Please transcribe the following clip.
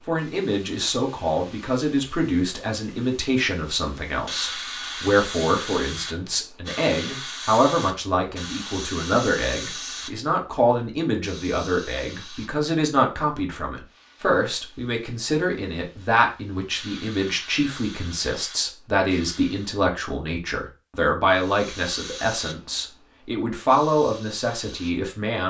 For an image is so called because it is produced as an imitation of something else. Wherefore, for instance, an egg, however much like and equal to another egg, is not called an image of the other egg because it is not copied from it. First, we may consider in it that in which the image chiefly consists, that is, the intellectual nature. By a likeness of essence, it would follow of necessity if man